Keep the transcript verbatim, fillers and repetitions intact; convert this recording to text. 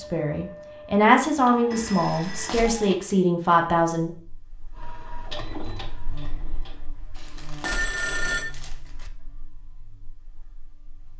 Salisbury, and as his army was small, scarcely exceeding five thousand,